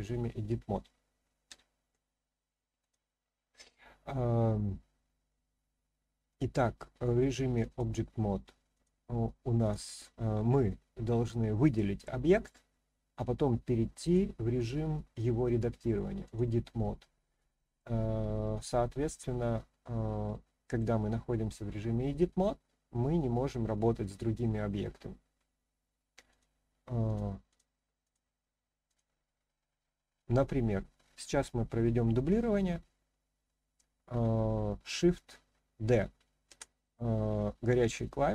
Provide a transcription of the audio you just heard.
режиме Edit Mode. Итак, в режиме Object Mode у нас мы должны выделить объект, а потом перейти в режим его редактирования, в Edit Mode. Соответственно, когда мы находимся в режиме Edit Mode, мы не можем работать с другими объектами. Например, сейчас мы проведем дублирование. Shift-D. Горячие клавиши.